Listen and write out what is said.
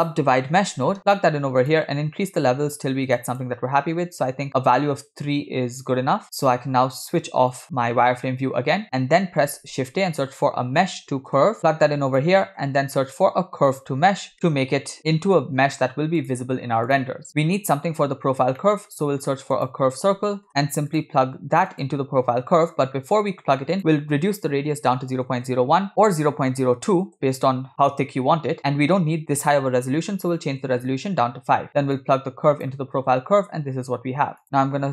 subdivide mesh node, plug that in over here and increase the levels till we get something that we're happy with. So I think a value of 3 is good enough. So I can now switch off my wireframe view again and then press Shift A and search for a mesh to curve, plug that in over here and then search for a curve to mesh to make it into a mesh that will be visible in our renders. We need something for the profile curve, so we'll search for a curve circle and simply plug that into the profile curve. But before we plug it in, we'll reduce the radius down to 0.01 or 0.02 based on how thick you want it. And we don't need this high of a resolution, so we'll change the resolution down to 5. Then we'll plug the curve into the profile curve and this is what we have. Now I'm going to